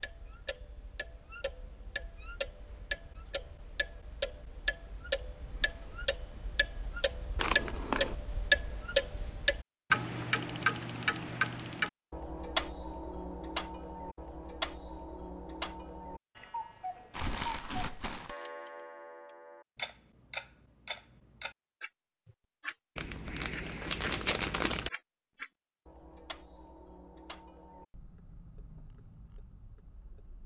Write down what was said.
(no speech)